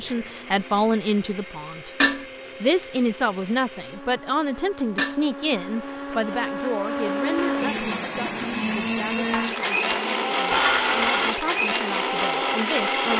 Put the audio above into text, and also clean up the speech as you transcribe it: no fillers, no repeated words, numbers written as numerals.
had fallen into the pond. This in itself was nothing, but on attempting to sneak in by the back door, he had rendered up his stuff and this